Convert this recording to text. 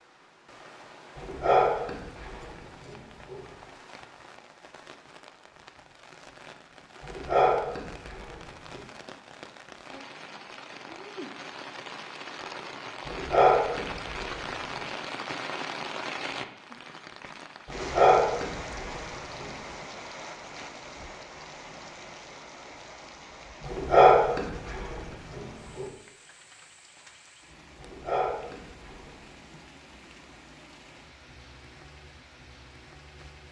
(no speech)